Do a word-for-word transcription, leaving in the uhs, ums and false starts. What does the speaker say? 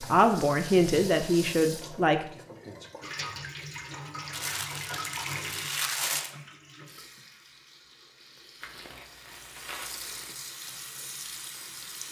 Osborn hinted that he should, like,